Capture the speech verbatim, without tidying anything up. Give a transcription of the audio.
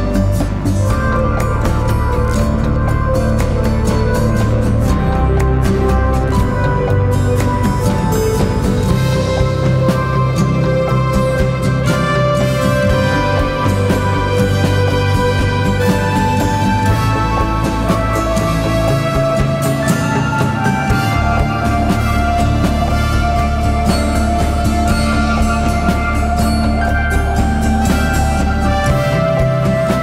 (no speech)